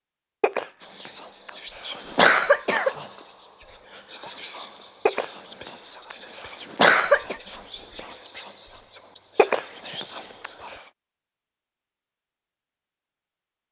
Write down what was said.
(no speech)